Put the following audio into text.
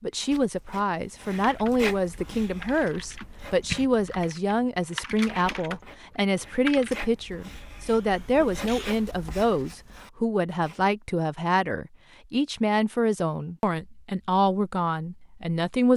But she was surprised, for not only was the kingdom hers, but she was as young as a spring apple and as pretty as a picture, so that there was no end of those who would have liked to have had her, each man for his own, and all were gone, and nothing was